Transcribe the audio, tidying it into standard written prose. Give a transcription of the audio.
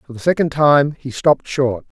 For the second time, he stopped short.